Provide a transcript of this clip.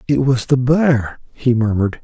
It was the bear, he murmured.